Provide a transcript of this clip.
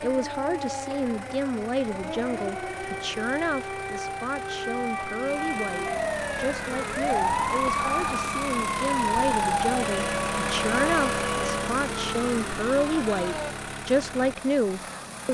It was hard to see in the dim light of the jungle, but sure enough, the spot shone pearly white, just like new. It was hard to see in the dim light of the jungle, but sure enough, the spot shone pearly white, just like new.